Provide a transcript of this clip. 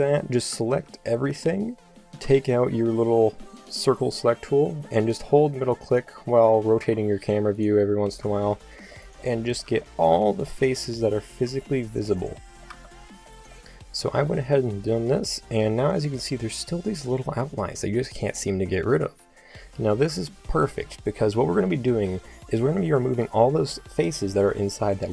just select everything, take out your little circle select tool, and just hold middle click while rotating your camera view every once in a while, and just get all the faces that are physically visible. So I went ahead and done this, and now as you can see there's still these little outlines that you just can't seem to get rid of. Now this is perfect because what we're going to be doing is we're going to be removing all those faces that are inside that